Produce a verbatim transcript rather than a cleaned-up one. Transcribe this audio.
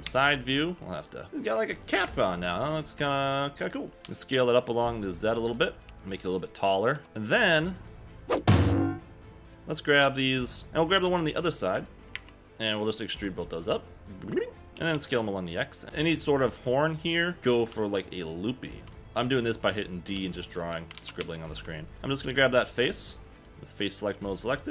Side view, we'll have to. He's got like a cap on now. That looks kind of kind of cool. Let's scale it up along the Z a little bit, make it a little bit taller, and then let's grab these, and we'll grab the one on the other side, and we'll just extrude both those up, and then scale them along the X. Any sort of horn here, go for like a loopy. I'm doing this by hitting D and just drawing, scribbling on the screen. I'm just gonna grab that face with face select mode selected.